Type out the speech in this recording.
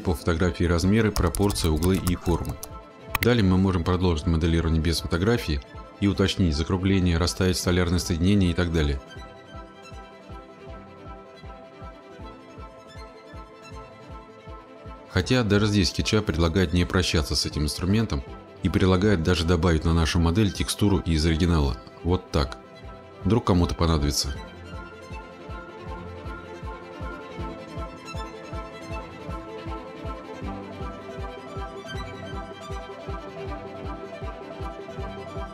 По фотографии размеры, пропорции, углы и формы. Далее мы можем продолжить моделирование без фотографии и уточнить закругление, расставить столярное соединение и так далее. Хотя даже здесь SketchUp предлагает не прощаться с этим инструментом и предлагает даже добавить на нашу модель текстуру из оригинала. Вот так. Вдруг кому-то понадобится.